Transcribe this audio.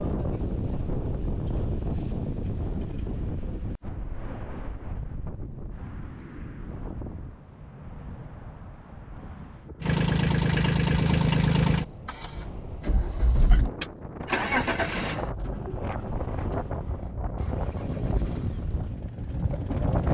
(no speech)